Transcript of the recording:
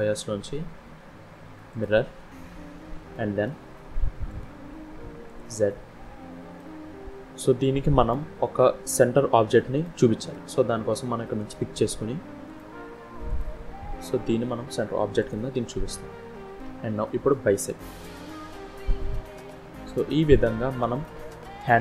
layers నుంచి mirror and then Z. So దీనికి మనం ఒక సెంటర్ ఆబ్జెక్ట్ని చూపించాలి. సో దానికోసం మనం ఇక్కడ నుంచి పిక్ చేసుకుని సో దీన్ని మనం సెంటర్ ఆబ్జెక్ట్ కింద దీన్ని చూపిస్తాం. అండ్ ఇప్పుడు బైసెప్. సో ఈ విధంగా మనం